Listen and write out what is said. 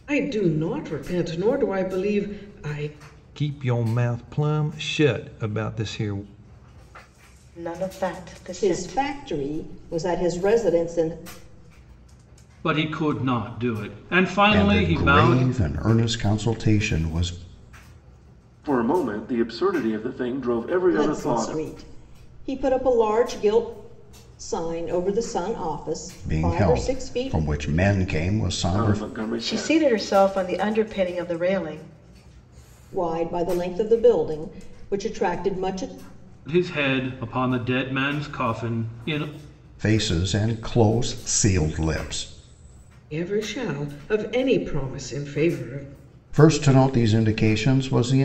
I do not repent, nor do I believe I... Keep your mouth plumb shut about this here. None of that. His factory was at his residence in... But he could not do it. And finally he bowed... And grave and earnest consultation was... For a moment, the absurdity of the thing drove every other thought. Street. He put up a large gilt sign over the Sun office, being 5 or 6 feet, from which men came with somber. She seated herself on the underpinning of the railing, wide by the length of the building, which attracted much. His head upon the dead man's coffin, in faces and close, sealed lips. Ever shall of any promise in favor of. First to note these indications was the